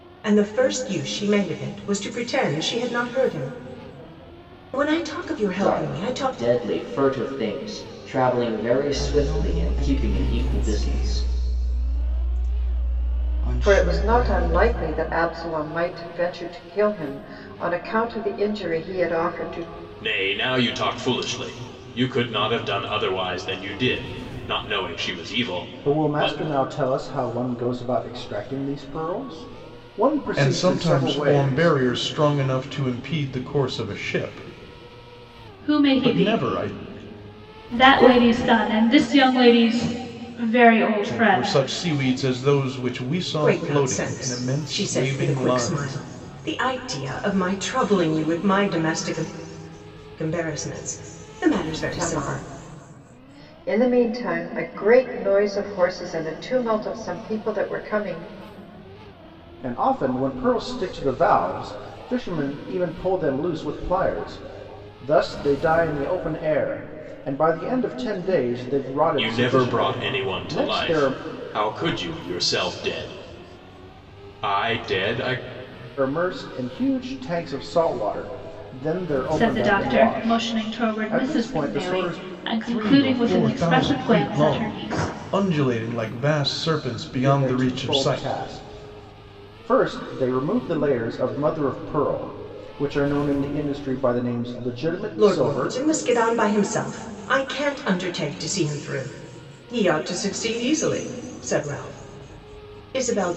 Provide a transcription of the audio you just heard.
and the first use she made of it was to pretend she had not heard him. When I talk of your helping me, I talk deadly, furtive things, traveling very swiftly and keeping an equal distance. For it was not unlikely that Absalom might venture to kill him on account of the injury he had offered to... Nay, now you talk foolishly. You could not have done otherwise than you did, not knowing she was evil. But will Master now tell us how one goes about extracting these pearls? One proceeds and sometimes form barriers strong enough to impede the course of a ship. Who may he be? Never, That lady's son, and this young lady's very old friend. Were such seaweeds as those which we saw floating in immense she said waving with a quick smile. The idea of my troubling you with my domestic embarrassments. The matter's very simple. In the meantime, a great noise of horses and a tumult of some people that were coming. And often, when pearls stick to the valves, fishermen even pull them loose with pliers. Thus, they die in the open air, and by the end of 10 days, they've rotted. You never brought anyone to life. How could you, yourself dead? I dead? They're immersed in huge tanks of salt water. Then they're opened, said the doctor, motioning toward Mrs. McNally, and concluding with an expressive glance at her niece. Undulating like vast serpents beyond the reach of sight. First, they remove the layers of mother of pearl, which are known in the industry by the names legitimate Lord silver. Lord must get on by himself. I can't undertake to see him through. He ought to succeed easily, said Ralph. Isabel